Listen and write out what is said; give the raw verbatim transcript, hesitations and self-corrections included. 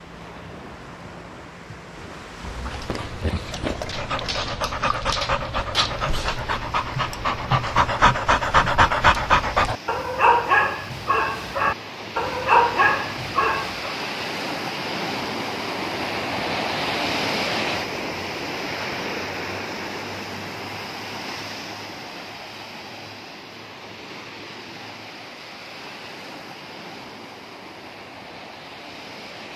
(no speech)